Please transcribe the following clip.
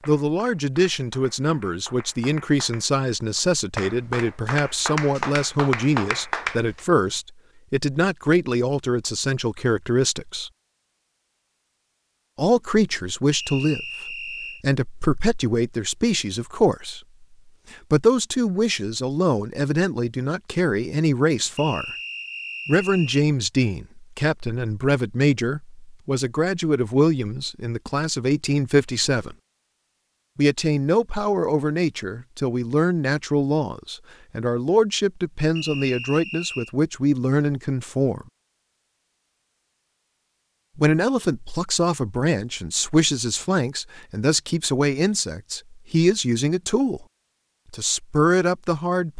Though the large addition to its numbers which the increase in size necessitated made it perhaps somewhat less homogeneous than at first, it did not greatly alter its essential characteristics. All creatures wish to live, and to perpetuate their species, of course. But those two wishes alone evidently do not carry any race far. Reverend James Dean, Captain and Brevet Major, was a graduate of Williams in the class of 1857. We attain no power over nature till we learn natural laws, and our lordship depends on the adroitness with which we learn and conform. When an elephant plucks off a branch and swishes his flanks and thus keeps away insects, he is using a tool. To spur it up the hard